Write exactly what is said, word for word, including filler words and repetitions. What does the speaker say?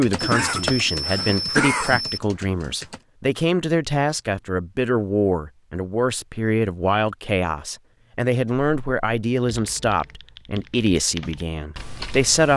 The Constitution had been pretty practical dreamers. They came to their task after a bitter war and a worse period of wild chaos, and they had learned where idealism stopped and idiocy began. They set up